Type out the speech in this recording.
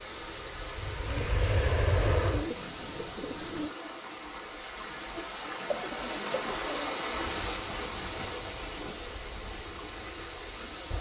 (no speech)